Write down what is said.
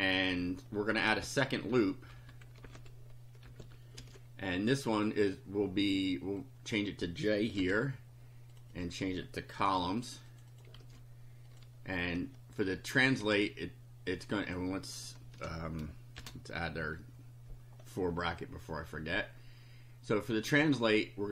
and we're going to add a second loop, and this one we'll change it to J here and change it to columns, and for the translate it's going, and let's add our for bracket before I forget. So for the translate, we're